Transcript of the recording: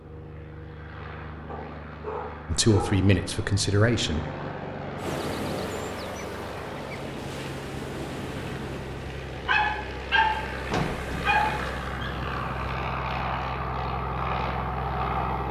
and 2 or 3 minutes for consideration.